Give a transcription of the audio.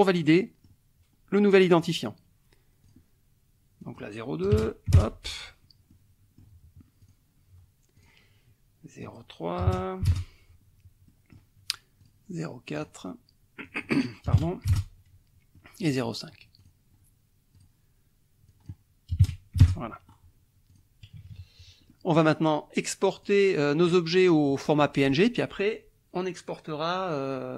pour valider le nouvel identifiant. Donc là 02, hop, 03, 04, pardon, et 05. Voilà. On va maintenant exporter nos objets au format PNG, puis après on exportera